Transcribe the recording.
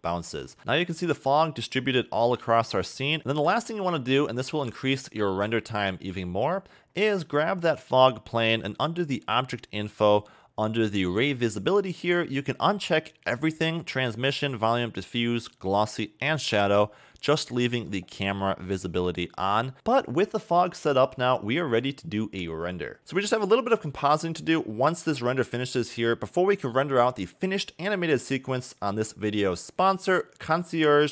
bounces. Now you can see the fog distributed all across our scene. And then the last thing you want to do, and this will increase your render time even more, is grab that fog plane and under the object info, under the ray visibility here, you can uncheck everything: transmission, volume, diffuse, glossy, and shadow, just leaving the camera visibility on. But with the fog set up now, we are ready to do a render. So we just have a little bit of compositing to do once this render finishes here, before we can render out the finished animated sequence on this video's sponsor, Concierge.